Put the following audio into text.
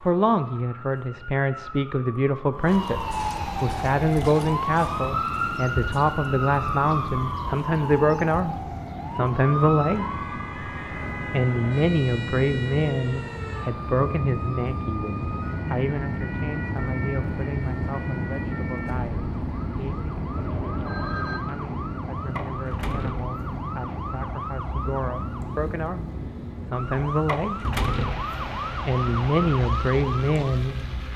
For long he had heard his parents speak of the beautiful princess who sat in the golden castle at the top of the glass mountain, sometimes they broke an arm, sometimes a leg, and many a brave man had broken his neck even. I even entertained some idea of putting myself on a vegetable diet, becoming such a favorite animal I should sacrifice to Dora. Broken arm, sometimes a leg, and many a brave man